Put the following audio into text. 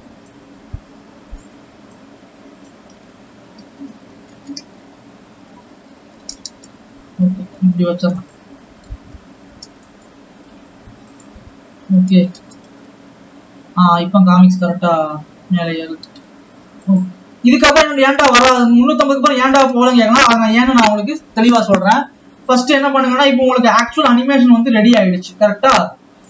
Dibaca. Okay. இப்போ comics கரெக்ட்டா மேலே ஏறுது. இதுக்கு அப்புறம் ஏன்டா வர 350க்கு அப்புறம் ஏன்டா போலங்க கேக்குறா. அத நான் ஏன்னு நான் உங்களுக்கு தெளிவா சொல்றேன். ஃபர்ஸ்ட் என்ன பண்ணுங்கன்னா இப்போ உங்களுக்கு ஆக்சுவல் அனிமேஷன் வந்து ரெடி ஆயிடுச்சு. கரெக்ட்டா?